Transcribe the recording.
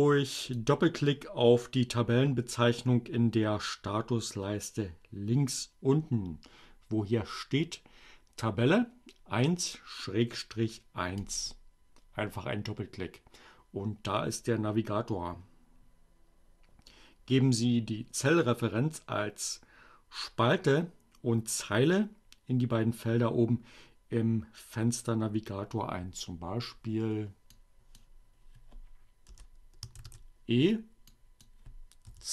durch Doppelklick auf die Tabellenbezeichnung in der Statusleiste links unten, wo hier steht Tabelle 1/1. Einfach ein Doppelklick und da ist der Navigator. Geben Sie die Zellreferenz als Spalte und Zeile in die beiden Felder oben im Fensternavigator ein, zum Beispiel E